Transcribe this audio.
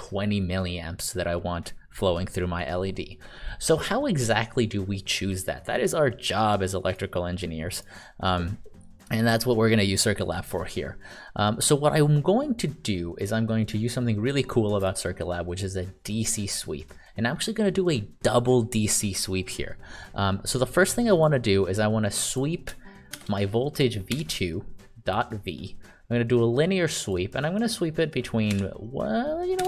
20 milliamps that I want flowing through my LED. So how exactly do we choose that? That is our job as electrical engineers. And that's what we're going to use CircuitLab for here. So what I'm going to do is I'm going to use something really cool about CircuitLab, which is a DC sweep. And I'm actually going to do a double DC sweep here. So the first thing I want to do is I want to sweep my voltage V2.V. I'm going to do a linear sweep, and I'm going to sweep it between, well, you know,